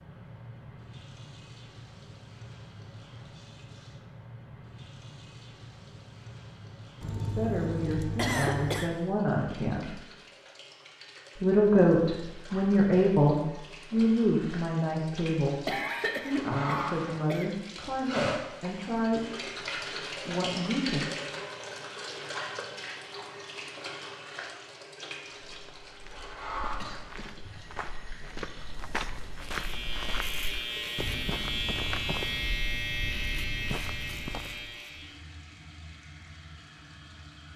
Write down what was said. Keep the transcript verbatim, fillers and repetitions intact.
Better when you're two than one I can. Little goat, when you're able, remove my nice table. Ah, said the mother, climb up and try what you can.